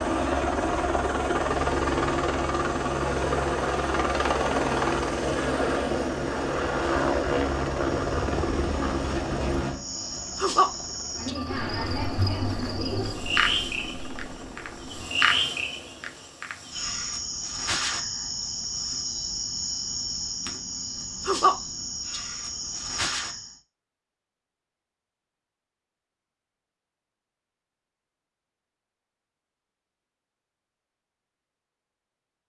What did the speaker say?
(no speech)